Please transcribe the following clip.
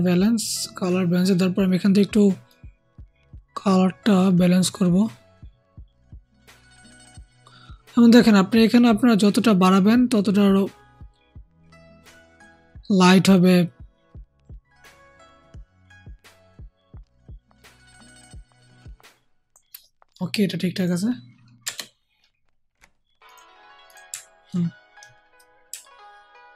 balance colour balance তারপর আমি এখান থেকে একটু কালারটা ব্যালেন্স করব এখন দেখেন আপনি এখানে আপনারা যতটা বাড়াবেন ততটা আরো লাইট হবে ওকে এটা ঠিকঠাক আছে